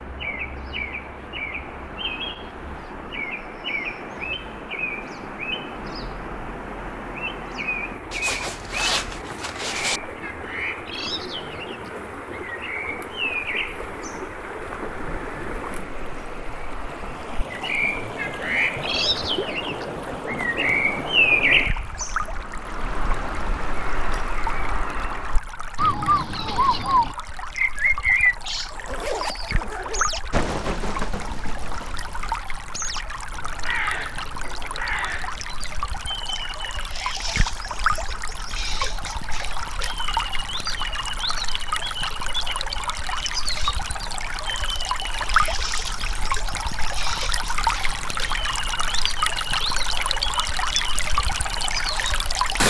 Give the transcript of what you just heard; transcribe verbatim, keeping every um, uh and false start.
(no speech)